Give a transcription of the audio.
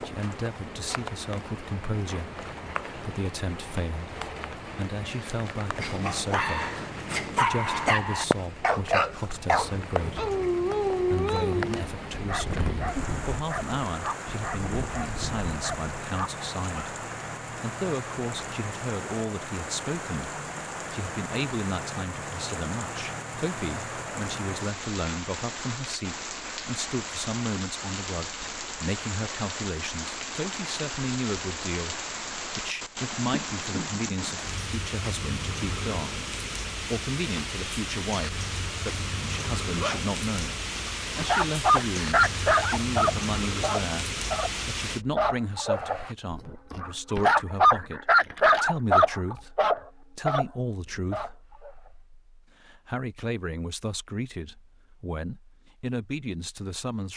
She endeavoured to seat herself with composure, but the attempt failed, and as she fell back upon the sofa, she just heard the sob which had cost her so great, and vain an effort to restrain. For half an hour she had been walking in silence by the Count's side, and though of course she had heard all that he had spoken, she had been able in that time to consider much. Sophie, when she was left alone, got up from her seat and stood for some moments on the rug, making her calculations. Sophie certainly knew a good deal, which it might be for the convenience of the future husband to keep dark, or convenient for the future wife that the future husband should not know. As she left the room, she knew that the money was there, but she could not bring herself to pick it up and restore it to her pocket. "Tell me the truth. Tell me all the truth." Harry Clavering was thus greeted when, in obedience to the summons